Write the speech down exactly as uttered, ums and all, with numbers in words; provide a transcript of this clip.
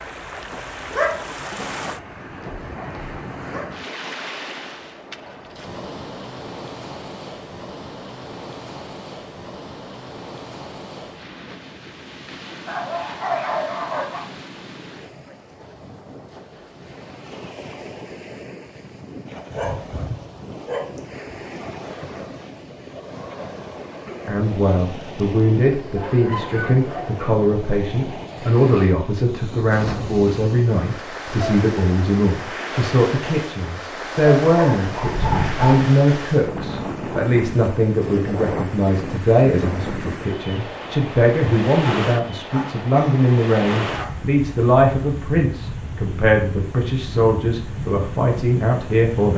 And well, the wounded, the fever-stricken, the cholera patient, an orderly officer took the rounds of wards every night to see that all was in order. To sort the kitchens. There were no kitchens and no cooks. At least nothing that would be recognised today as a hospital kitchen. Should beggar who wandered about the streets of London in the rain leads the life of a prince compared with the British soldiers who are fighting out here for